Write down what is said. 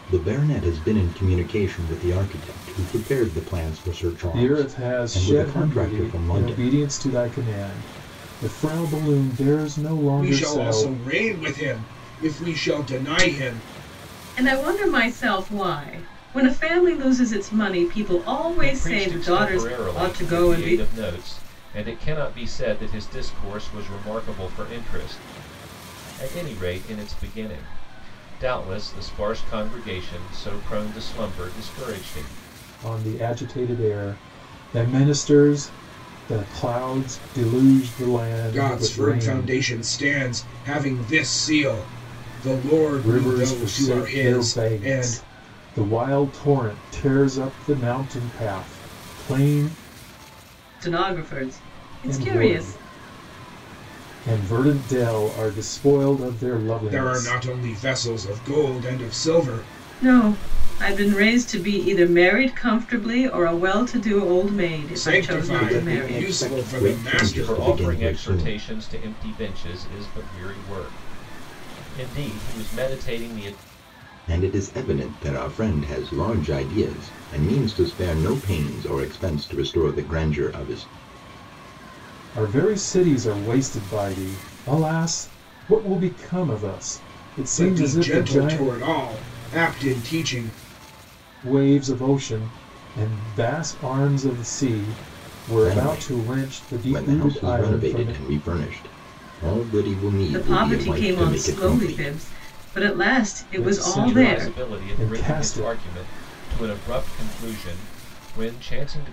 The Baronet has been in communication with the architect who prepared the plans for Sir Charles. The earth has shed her beauty in obedience to thy command. The frail balloon dares no longer sail. We shall also reign with him, if we shall deny him. And I wonder myself why. When a family loses its money, people always say the daughters ought to go and be... Notes, and it cannot be said that his discourse was remarkable for interest, at any rate in its beginning. Doubtless the sparse congregation, so prone to slumber, discouraged him. On the agitated air, that ministers, the clouds deluged the land. God's firm foundation stands, having this seal: the Lord will those who are his, and the wild torrent tears up the mountain path, plain stenographers. It's curious. And verdant dell are despoiled of their loveliness. There are not only vessels of gold and of silver. No, I've been raised to be either married comfortably or a well-to-do old maid if I chose not to marry. Useful for the master. For offering exhortations to empty benches is but weary work. Indeed, he was meditating the... And it is evident that our friend has large ideas and means to spare no pains or expense to restore the grandeur of his... Our very cities are wasted by thee. Alas, what will become of us? It seems as if the giant toward all, apt in teaching, waves of ocean and vast arms of the sea were about to wrench the deep-rooted island from it. And refurnished, all that he will need. The poverty came on slowly, Bibbs, but at last it was all there. And cast it argument to an abrupt conclusion when, chancing to